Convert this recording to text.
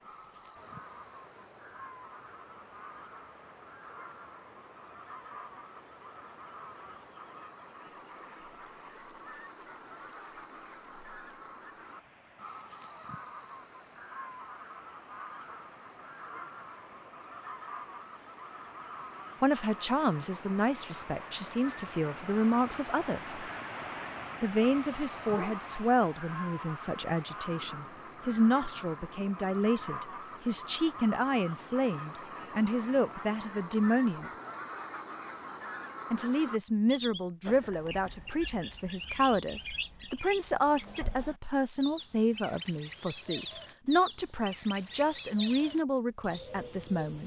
One of her charms is the nice respect she seems to feel for the remarks of others. The veins of his forehead swelled when he was in such agitation. His nostril became dilated, his cheek and eye inflamed, and his look that of a demoniac. And to leave this miserable driveller without a pretense for his cowardice, the prince asks it as a personal favour of me, forsooth, not to press my just and reasonable request at this moment.